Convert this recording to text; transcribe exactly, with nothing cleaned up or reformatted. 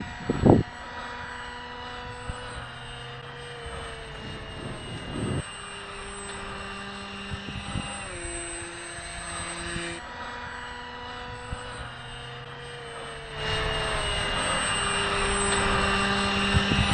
(no speech)